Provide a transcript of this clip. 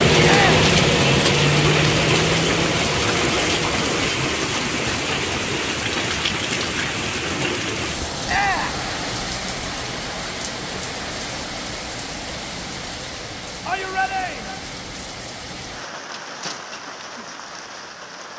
Are you ready?